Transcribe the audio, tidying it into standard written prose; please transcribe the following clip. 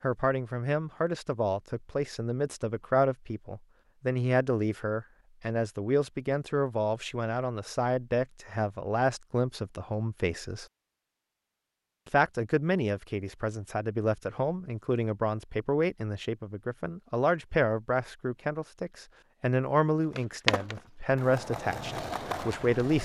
Her parting from him, hardest of all, took place in the midst of a crowd of people. Then he had to leave her, and as the wheels began to revolve, she went out on the side deck to have a last glimpse of the home faces. In fact, a good many of Katie's presents had to be left at home, including a bronze paperweight in the shape of a griffin, a large pair of brass screw candlesticks, and an ormolu inkstand with a pen rest attached, which weighed at least